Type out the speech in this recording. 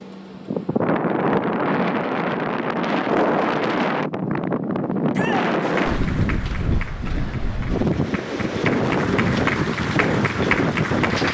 (no speech)